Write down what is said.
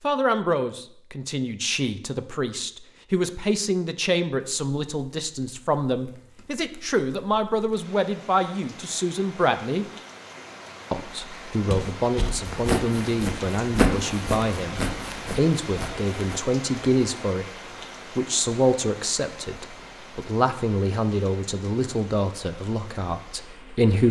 "Father Ambrose," continued she to the priest, who was pacing the chamber at some little distance from them, "is it true that my brother was wedded by you to Susan Bradley?" Who wrote the Bonnets of Bonnie Dundee for an annual issued by him. Ainsworth gave him 20 guineas for it, which Sir Walter accepted, but laughingly handed over to the little daughter of Lockhart, in whom